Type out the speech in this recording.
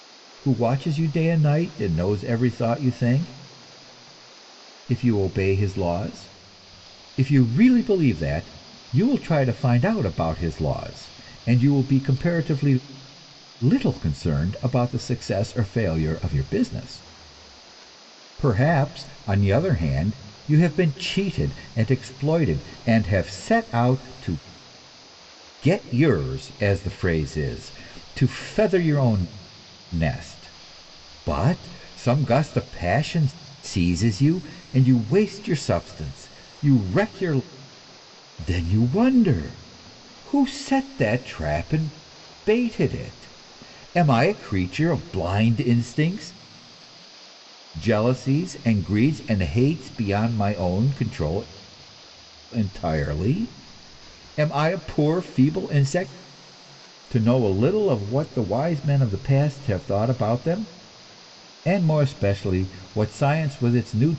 who watches you day and night, and knows every thought you think? If you obey his laws, if you really believe that, you will try to find out about his laws, and you will be comparatively little concerned about the success or failure of your business. Perhaps, on the other hand, you have been cheated and exploited, and have set out to get yours, as the phrase is, to feather your own nest. But some gust of passion seizes you, and you waste your substance. You wreck your life. Then you wonder, who set that trap and baited it? Am I a creature of blind instincts, jealousies and greeds and hates beyond my own control entirely? Am I a poor, feeble insect to know a little of what the wise men of the past have thought about them, and more especially what science with its new